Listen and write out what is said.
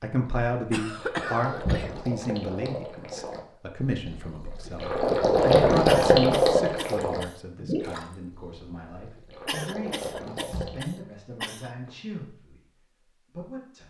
I compile to be art of pleasing the ladies, a commission from a bookseller. I have run some 6 little works of this kind in the course of my life. Great. Spend the rest of my time cheerfully. But what